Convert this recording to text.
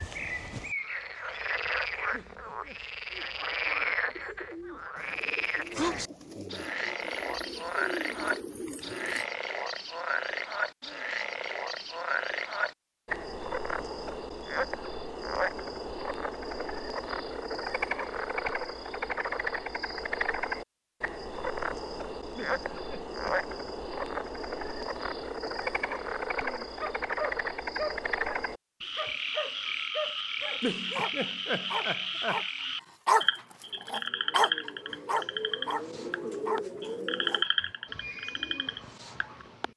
(no speech)